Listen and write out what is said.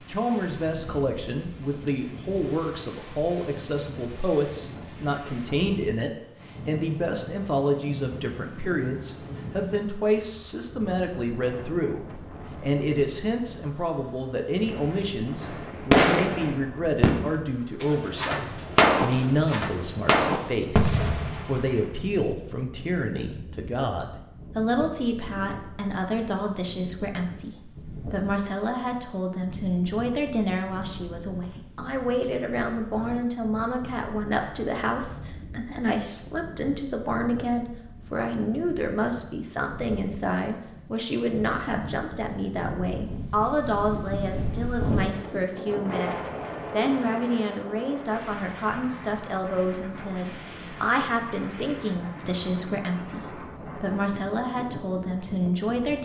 Chalmers' vast collection, with the whole works of all accessible poets not contained in it, and the best anthologies of different periods, have been twice systematically read through, and it is hence improbable that any omissions which may be regretted are due to oversight. May none those marks efface, for they appeal from tyranny to God. The little teapot and other doll dishes were empty, but Marcella had told them to enjoy their dinner while she was away. I waited around the barn until Mamma Cat went up to the house, and then I slipped into the barn again, for I knew there must be something inside, or she would not have jumped at me that way. All the dolls lay as still as mice for a few minutes. Then Raggedy Ann raised up on her cotton-stuffed elbows and said, "I have been thinking." Dishes were empty, but Marcella had told them to enjoy their